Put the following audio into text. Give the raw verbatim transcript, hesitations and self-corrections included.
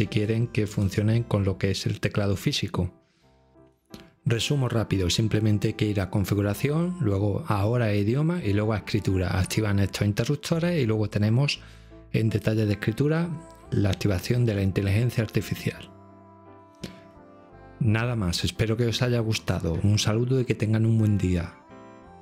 si quieren que funcionen con lo que es el teclado físico. Resumo rápido, simplemente hay que ir a configuración, luego a hora e idioma y luego a escritura. Activan estos interruptores y luego tenemos en detalle de escritura la activación de la inteligencia artificial. Nada más, espero que os haya gustado. Un saludo y que tengan un buen día.